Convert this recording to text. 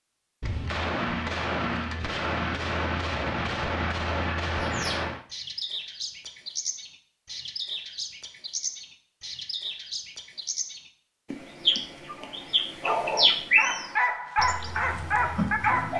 (no speech)